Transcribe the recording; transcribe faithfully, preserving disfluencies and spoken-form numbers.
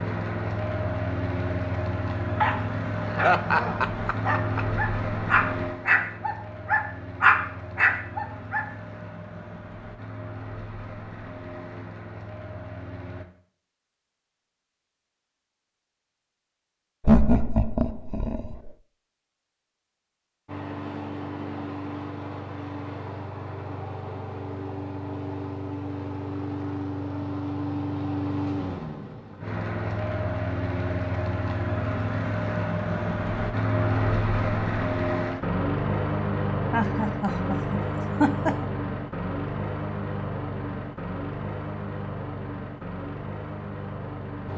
(no speech)